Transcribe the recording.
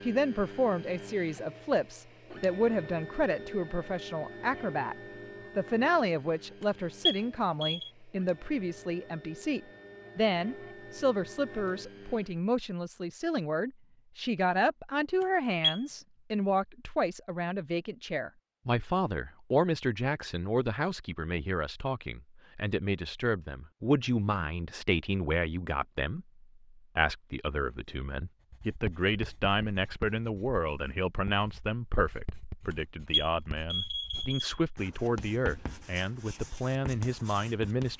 He then performed a series of flips that would have done credit to a professional acrobat, the finale of which left her sitting calmly in the previously empty seat. Then, silver slippers pointing motionlessly ceilingward, she got up onto her hands and walked twice around a vacant chair. My father, or Mr. Jackson, or the housekeeper may hear us talking, and it may disturb them. Would you mind stating where you got them? Asked the other of the two men. Get the greatest diamond expert in the world, and he'll pronounce them perfect, predicted the odd man, leading swiftly toward the earth, and with the plan in his mind of administering